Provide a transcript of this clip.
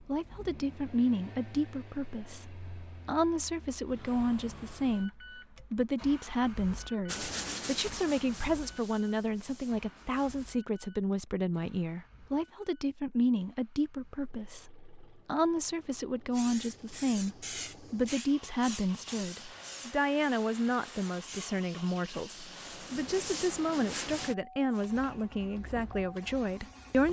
life held a different meaning, a deeper purpose. On the surface it would go on just the same, but the deeps had been stirred. The chicks are making presents for one another, and something like 1,000 secrets have been whispered in my ear. Life held a different meaning, a deeper purpose. On the surface it would go on just the same, but the deeps had been stirred. Diana was not the most discerning of mortals, but just at this moment it struck her that Anne was not looking exactly overjoyed.